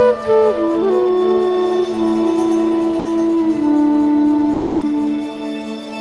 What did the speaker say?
(no speech)